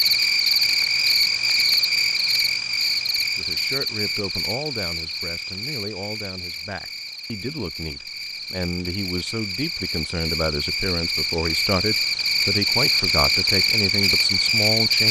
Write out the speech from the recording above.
with his shirt ripped open all down his breast and nearly all down his back. He did look neat, and he was so deeply concerned about his appearance before he started that he quite forgot to take anything but some small change.